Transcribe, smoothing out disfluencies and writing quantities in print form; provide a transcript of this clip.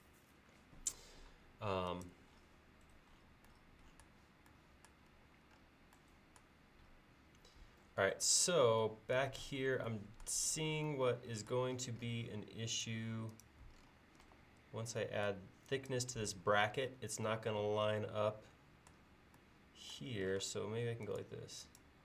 All right, so back here, I'm seeing what is going to be an issue. Once I add thickness to this bracket, it's not going to line up here, so maybe I can go like this.